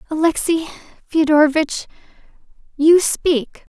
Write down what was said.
Alexei Fyodorovich, you speak.